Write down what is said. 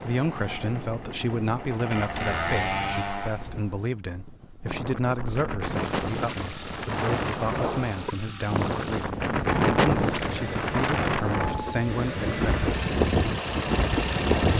The young Christian felt that she would not be living up to that faith she professed and believed in if she did not exert herself to the utmost to save the thoughtless man from his downward career, and in this she succeeded to her most sanguine expectations.